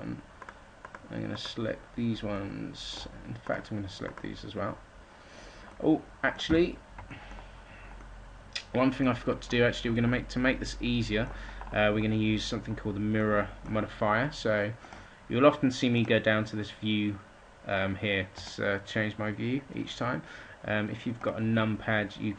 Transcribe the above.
I'm going to select these ones. In fact, I'm going to select these as well. Oh, actually, one thing I forgot to do. Actually, we're going to make this easier. We're going to use something called the mirror modifier. So you'll often see me go down to this view here to change my view each time. If you've got a numpad, you